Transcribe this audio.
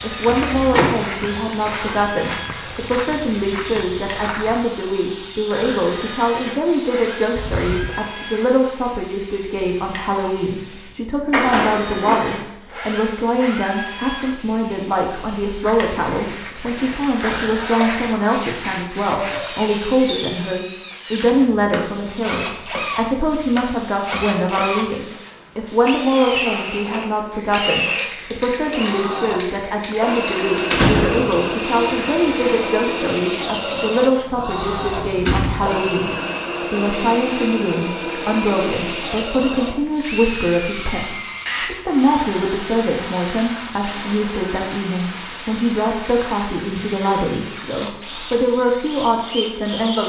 If one moral tendency had not forgotten, it was certainly true that at the end of the week we were able to tell very vivid ghost stories at the little supper Eustace gave on Halloween. She took her hand out of the water and was drying them absent-minded like on the roller towel when she found that she was drying someone else's hand as well, only colder than hers. A dunning letter from a tailor. I suppose he must have got wind of our reading. If when the moral tendency had not forgotten, it was certainly true that at the end of the week we were able to tell the very vivid ghost stories at the little supper Eustace gave on Halloween. There was silence in the room, unbroken, but for the continuous whisper of his pen. "What's the matter with the servants, Morton?" asked Eustace that evening, when he brought the coffee into the library, for there were a few odd shapes and envelopes